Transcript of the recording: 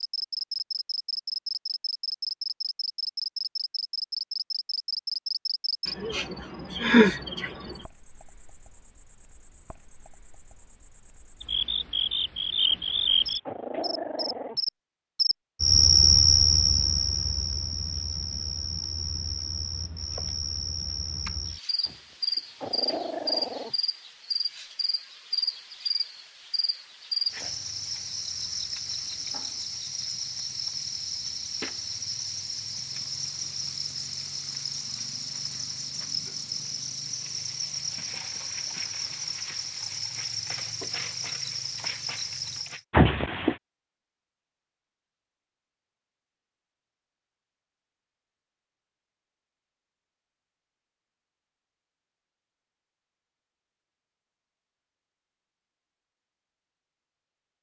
(no speech)